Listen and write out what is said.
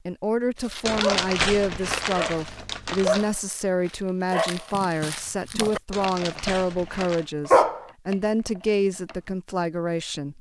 In order to form an idea of this struggle, it is necessary to imagine fire set to a throng of terrible courages, and then to gaze at the conflagration.